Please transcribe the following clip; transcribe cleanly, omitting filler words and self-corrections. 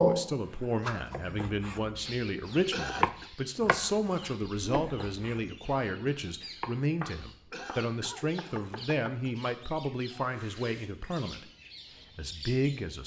was still a poor man, having been once nearly a rich man, but still so much of the result of his nearly acquired riches remained to him, that on the strength of them he might probably find his way into Parliament. As big as a